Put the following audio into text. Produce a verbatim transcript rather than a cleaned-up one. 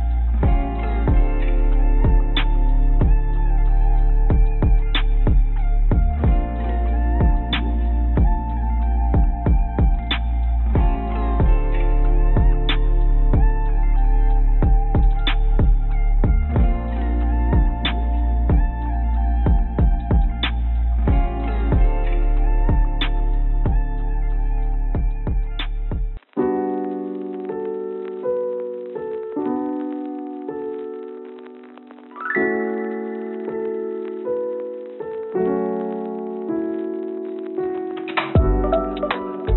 (no speech)